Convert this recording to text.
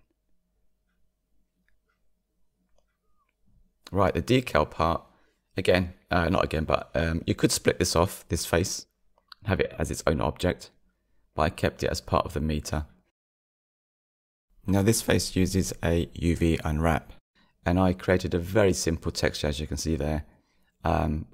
Right, the decal part, again, not again, but you could split this off, this face, and have it as its own object, but I kept it as part of the meter. Now this face uses a UV unwrap, and I created a very simple texture, as you can see there,